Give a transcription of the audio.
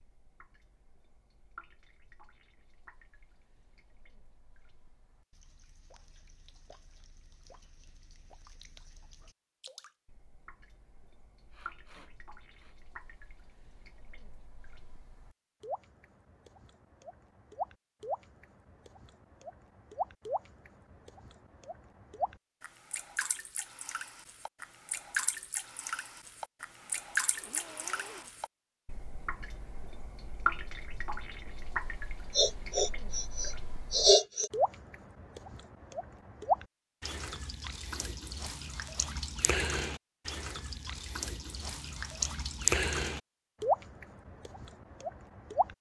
(no speech)